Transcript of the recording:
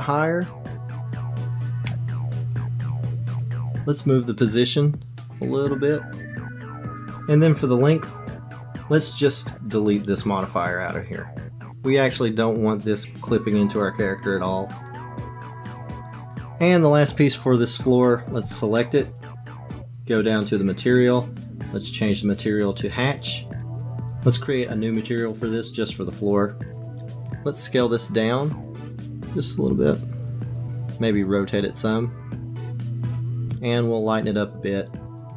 higher. Let's move the position a little bit. And then for the length, let's just delete this modifier out of here. We actually don't want this clipping into our character at all. And the last piece for this floor, let's select it. Go down to the material. Let's change the material to hatch. Let's create a new material for this just for the floor. Let's scale this down just a little bit. Maybe rotate it some. And we'll lighten it up a bit.